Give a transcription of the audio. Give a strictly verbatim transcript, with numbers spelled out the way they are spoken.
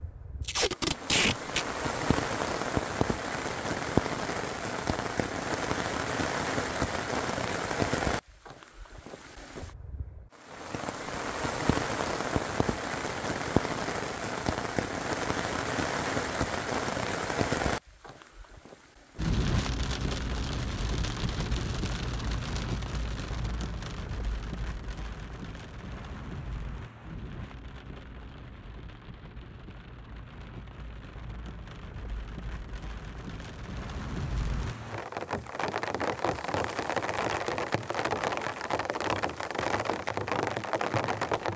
(no speech)